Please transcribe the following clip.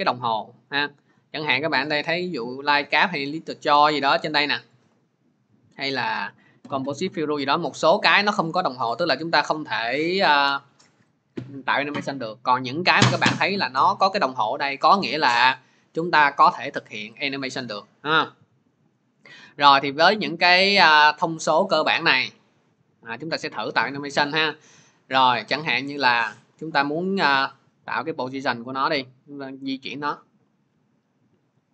cái đồng hồ ha. Chẳng hạn các bạn đây thấy ví dụ Lightcap hay LittleJoy gì đó trên đây nè, hay là Composite Furu gì đó, một số cái nó không có đồng hồ, tức là chúng ta không thể tạo animation được. Còn những cái mà các bạn thấy là nó có cái đồng hồ ở đây có nghĩa là chúng ta có thể thực hiện animation được ha. Rồi thì với những cái thông số cơ bản này chúng ta sẽ thử tạo animation ha. Rồi chẳng hạn như là chúng ta muốn tạo cái position của nó đi, chúng ta di chuyển nó.